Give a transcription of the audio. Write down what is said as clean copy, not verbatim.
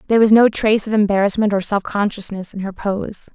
There was no trace of embarrassment or self-consciousness in her pose.